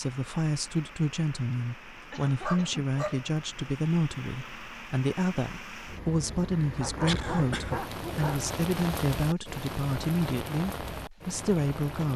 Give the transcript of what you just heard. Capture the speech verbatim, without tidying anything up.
of the fire stood two gentlemen, one of whom she rightly judged to be the notary, and the other, who was buttoning his great coat, and was evidently about to depart immediately, Mister Abel Garvey.